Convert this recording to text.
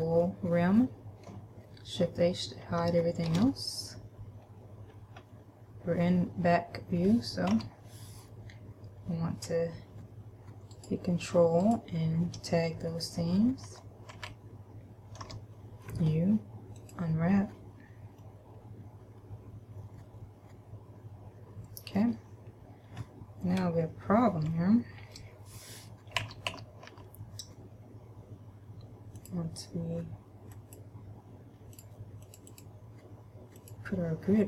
full rim, Shift H to hide everything else. We're in back view, so we want to hit Control and tag those seams. U, unwrap. Okay, now we have a problem here. Once we put our grid